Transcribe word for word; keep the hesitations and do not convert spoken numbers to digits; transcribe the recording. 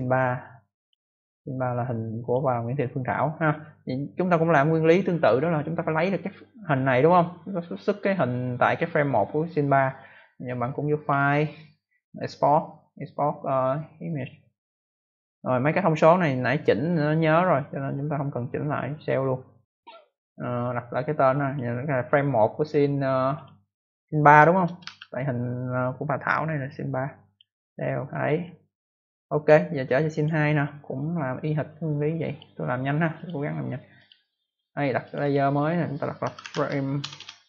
Hình ba. Hình ba là hình của bà Nguyễn Thị Phương Thảo ha. Thì chúng ta cũng làm nguyên lý tương tự, đó là chúng ta phải lấy được cái hình này đúng không? Chúng ta xuất xuất cái hình tại cái frame một của scene ba. Và bạn cũng vô file export export uh, image. Rồi mấy cái thông số này nãy chỉnh nó nhớ rồi cho nên chúng ta không cần chỉnh lại cell luôn. Uh, đặt lại cái tên này, cái là frame một của scene uh, scene ba đúng không? Tại hình uh, của bà Thảo này là scene ba. Cell ấy. Ok, giờ trở cho scene hai nè, cũng làm y hệt nguyên lý vậy. Tôi làm nhanh ha, cố gắng làm nhanh. Đây đặt layer mới này, chúng ta đặt là frame